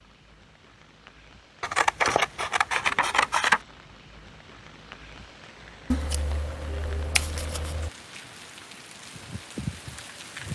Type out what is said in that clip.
(no speech)